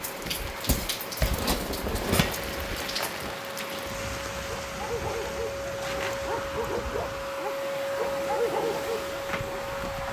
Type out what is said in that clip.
(no speech)